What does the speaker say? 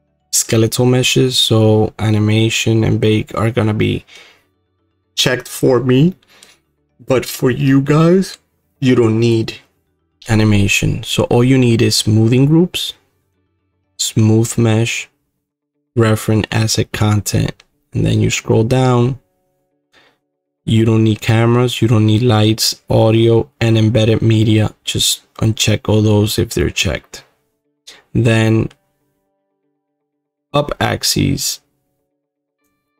skeletal meshes, so animation and bake are gonna be checked for me, but for you guys, you don't need animation. So all you need is smoothing groups, smooth mesh, reference asset content, and then you scroll down. You don't need cameras, you don't need lights, audio, and embedded media. Just uncheck all those if they're checked. Then up axes,